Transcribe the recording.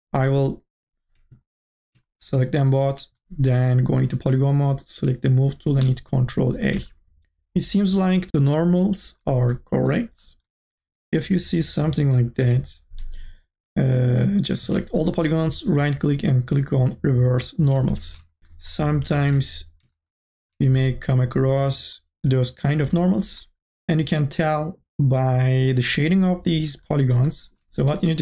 I will select the embed, then going to polygon mode, select the move tool and hit Ctrl A. It seems like the normals are correct. If you see something like that, just select all the polygons, right click and click on reverse normals. Sometimes you may come across those kind of normals and you can tell by the shading of these polygons. So what you need to